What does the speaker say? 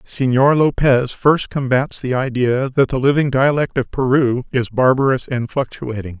Señor Lopez first combats the idea that the living dialect of Peru is barbarous and fluctuating.